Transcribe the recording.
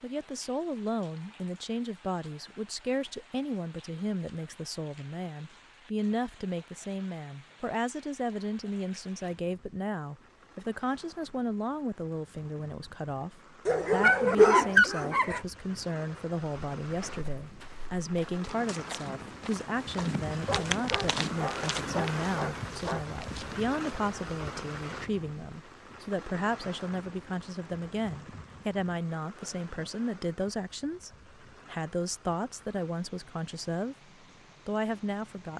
But yet the soul alone, in the change of bodies, would scarce to anyone but to him that makes the soul the man, be enough to make the same man. For as it is evident in the instance I gave but now, if the consciousness went along with the little finger when it was cut off, that would be the same self which was concerned for the whole body yesterday, as making part of itself, whose actions then cannot but admit as its own now, to my life, beyond the possibility of retrieving them, so that perhaps I shall never be conscious of them again. Yet am I not the same person that did those actions? Had those thoughts that I once was conscious of, though I have now forgotten